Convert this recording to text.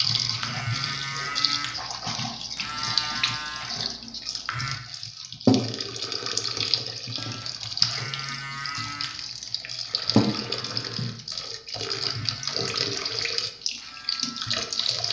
(no speech)